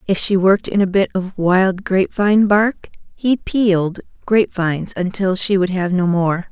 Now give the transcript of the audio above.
If she worked in a bit of wild grapevine bark, he peeled grapevines until she would have no more.